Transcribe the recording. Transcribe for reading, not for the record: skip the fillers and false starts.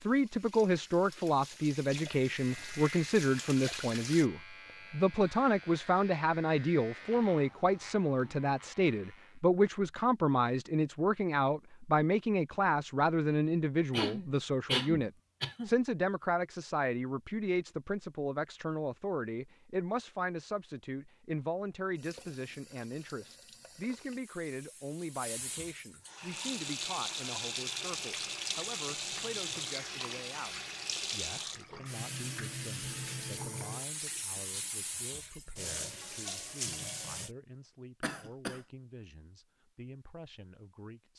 3 typical historic philosophies of education were considered from this point of view. The Platonic was found to have an ideal formally quite similar to that stated, but which was compromised in its working out by making a class rather than an individual the social unit. Since a democratic society repudiates the principle of external authority, it must find a substitute in voluntary disposition and interest. These can be created only by education. We seem to be caught in a hopeless circle. However, Plato suggested a way out. Yet, it cannot be disputed that the mind of Alarus was ill prepared to include, either in sleeping or waking visions, the impression of Greek